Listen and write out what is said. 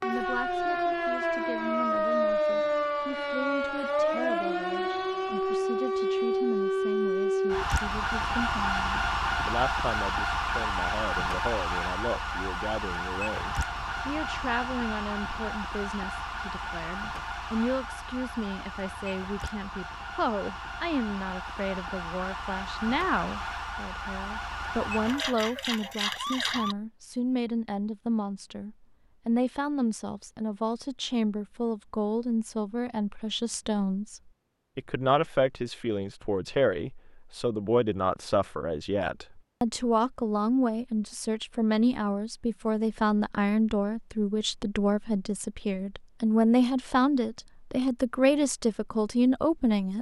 When the blacksmith refused to give him another morsel, he flew into a terrible rage and proceeded to treat him in the same way as he had treated his companion. The last time I just turned my head in the hall when I looked, you were gathering your own. We are traveling on an important business, he declared. And you'll excuse me if I say we can't be... Oh, I am not afraid of the war flash now, cried Harold. But one blow from the blacksmith's hammer soon made an end of the monster, and they found themselves in a vaulted chamber full of gold and silver and precious stones. It could not affect his feelings towards Harry, so the boy did not suffer as yet. They had to walk a long way and to search for many hours before they found the iron door through which the dwarf had disappeared. And when they had found it, they had the greatest difficulty in opening it.